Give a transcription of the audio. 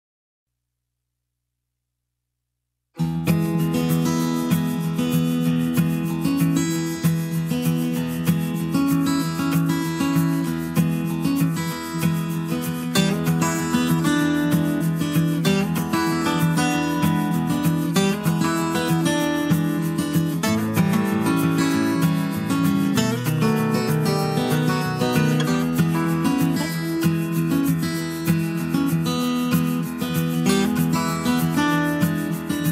(no speech)